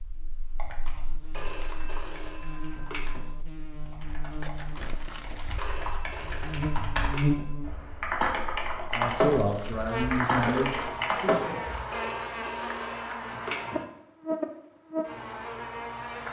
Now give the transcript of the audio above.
Also loves driving this marriage.